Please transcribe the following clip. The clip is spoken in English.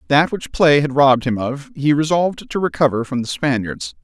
That which play had robbed him of, he resolved to recover from the Spaniards.